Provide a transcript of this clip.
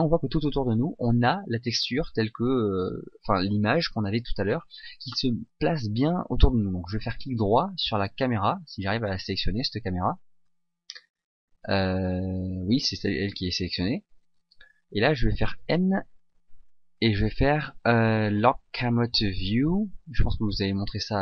on voit que tout autour de nous, on a la texture telle que, l'image qu'on avait tout à l'heure, qui se place bien autour de nous. Donc je vais faire clic droit sur la caméra, si j'arrive à la sélectionner, cette caméra. Oui, c'est elle qui est sélectionnée. Et là, je vais faire N, et je vais faire Lock Camera to View. Je pense que vous avez montré ça